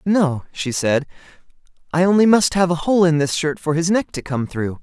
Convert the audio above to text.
"No," she said. "I only must have a hole in this shirt for his neck to come through."